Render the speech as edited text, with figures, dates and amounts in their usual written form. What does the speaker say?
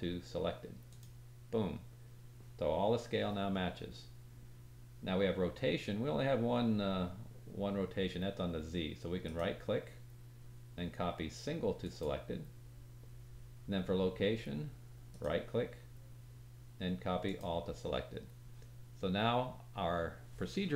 to selected. Boom. So all the scale now matches. Now we have rotation. We only have one rotation. That's on the Z. So we can right click and copy single to selected. And then for location, right click and copy all to selected. So now our procedure